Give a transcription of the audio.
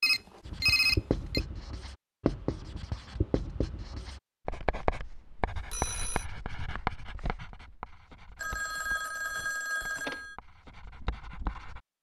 (no speech)